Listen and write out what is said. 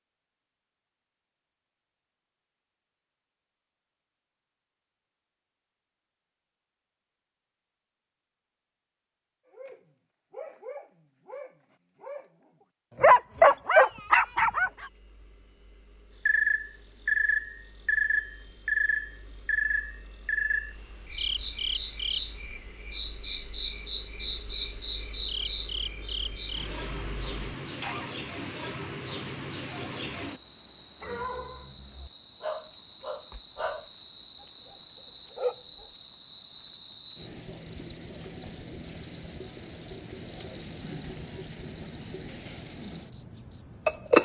(no speech)